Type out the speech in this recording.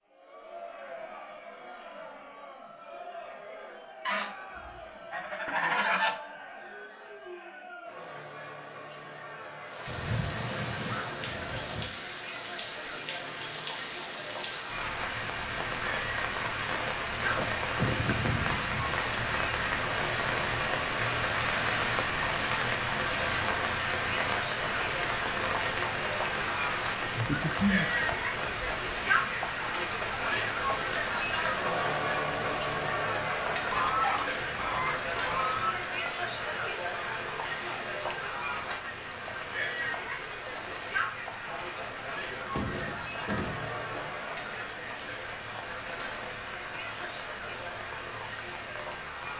(no speech)